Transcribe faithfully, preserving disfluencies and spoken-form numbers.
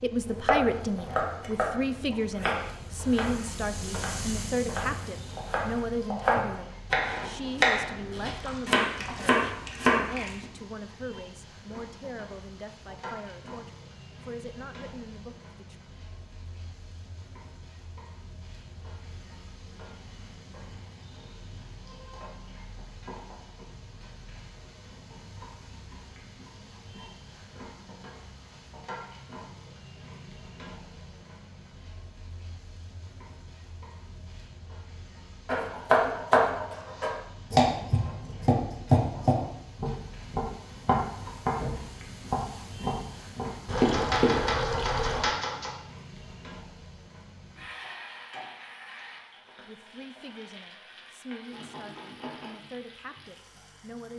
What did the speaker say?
It was the pirate dinghy, with three figures in it, Smee and Starkey, and the third a captain, no others in Tigerland. She was to be left on the boat to perish, an end to one of her race, more terrible than death by fire or torture, for is it not written in the book of the with three figures in it, Smee and Starkey, and the third a captive, no other